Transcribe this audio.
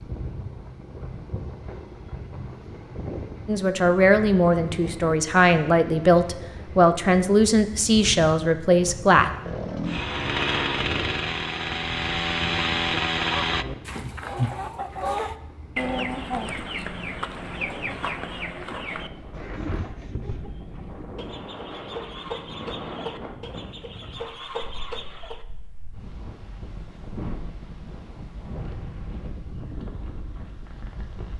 which are rarely more than 2 stories high and lightly built, while translucent seashells replace glass.